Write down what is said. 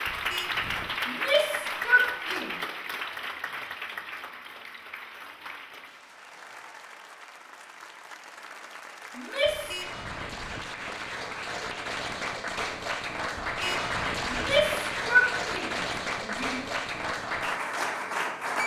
(no speech)